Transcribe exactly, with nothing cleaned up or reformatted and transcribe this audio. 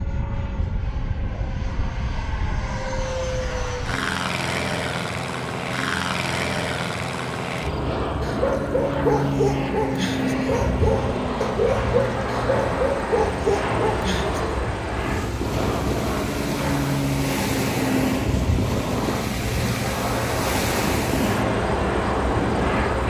(no speech)